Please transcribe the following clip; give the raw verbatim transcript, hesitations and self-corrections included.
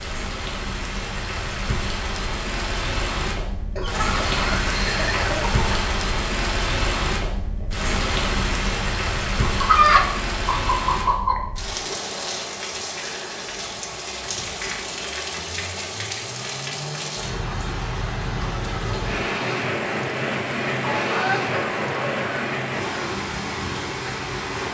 (no speech)